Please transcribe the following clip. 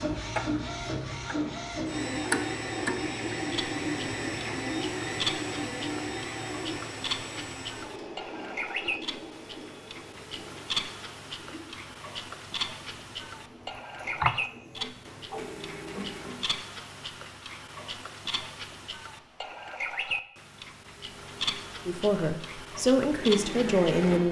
For her, so increased her joy in winning